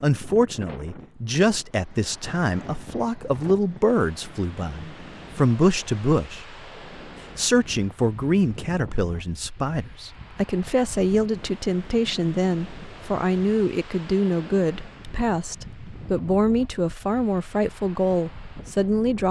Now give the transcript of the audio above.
Unfortunately, just at this time, a flock of little birds flew by, from bush to bush, searching for green caterpillars and spiders. I confess I yielded to temptation then, for I knew it could do no good, passed, but bore me to a far more frightful goal, suddenly dropped